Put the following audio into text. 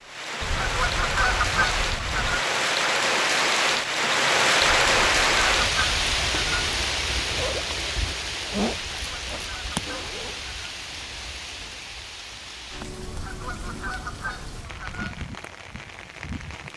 (no speech)